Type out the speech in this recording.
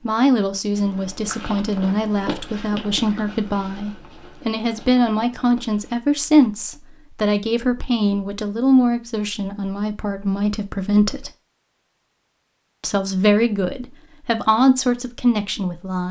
My little Susan was disappointed when I left without wishing her good-bye, and it has been on my conscience ever since that I gave her pain which a little more exertion on my part might have prevented. Ourselves very good, have odd sorts of connection with lies.